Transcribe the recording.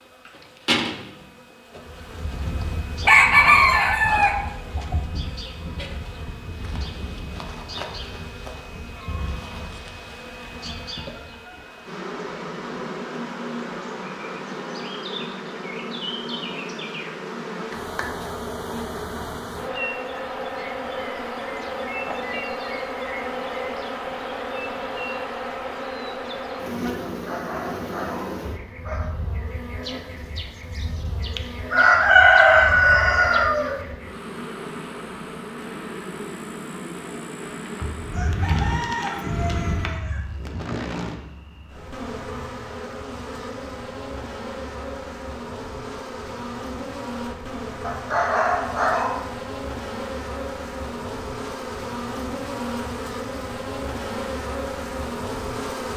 (no speech)